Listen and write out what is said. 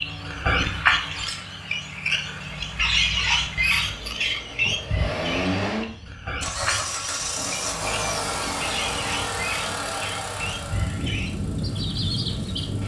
(no speech)